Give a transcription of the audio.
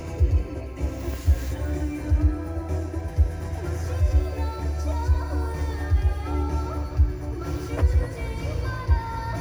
(no speech)